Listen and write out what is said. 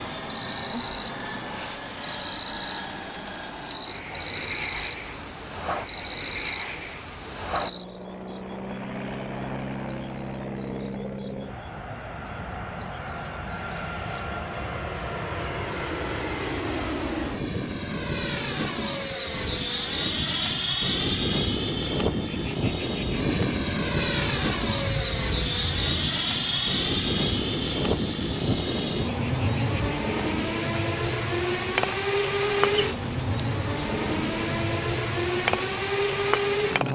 (no speech)